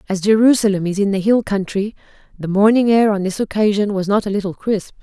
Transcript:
As Jerusalem is in the hill country, the morning air on this occasion was not a little crisp.